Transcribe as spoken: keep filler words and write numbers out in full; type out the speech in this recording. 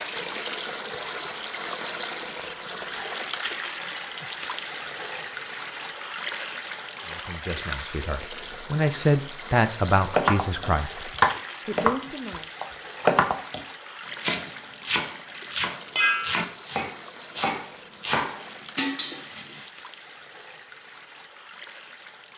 Just now, sweetheart, when I said that about Jesus Christ. It brings to mind.